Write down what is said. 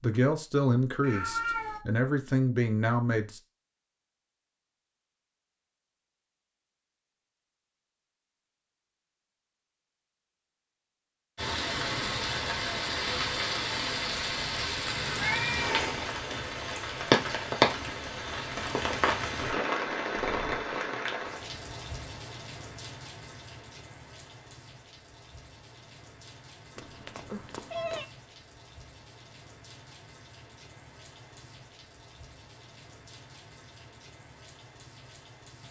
The gale still increased, and everything being now made